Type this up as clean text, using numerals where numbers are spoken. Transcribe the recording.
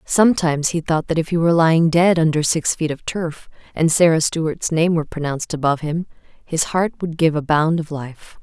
Sometimes he thought that if he were lying dead under 6 feet of turf and Sarah Stewart's name were pronounced above him, his heart would give a bound of life.